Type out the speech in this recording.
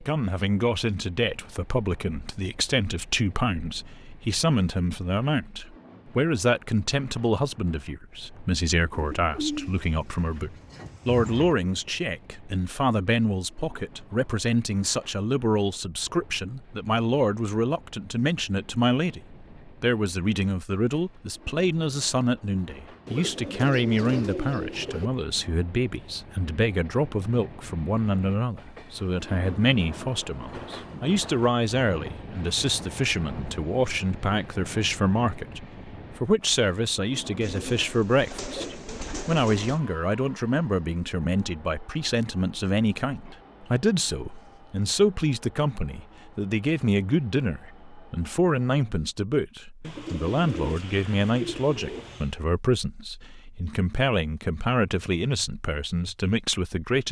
Gunn having got into debt with a publican to the extent of £2, he summoned him for the amount. "Where is that contemptible husband of yours?" Mrs. Eyrecourt asked, looking up from her book. Lord Loring's cheque in Father Benwell's pocket, representing such a liberal subscription that my lord was reluctant to mention it to my lady. There was the reading of the riddle, as plain as the sun at noonday. He used to carry me round the parish to mothers who had babies, and beg a drop of milk from one and another, so that I had many foster mothers. I used to rise early and assist the fishermen to wash and pack their fish for market, for which service I used to get a fish for breakfast. When I was younger, I don't remember being tormented by presentiments of any kind. I did so, and so pleased the company that they gave me a good dinner, and 4 and 9pence to boot, and the landlord gave me a night's lodging of our prisons, in compelling comparatively innocent persons to mix with the greatest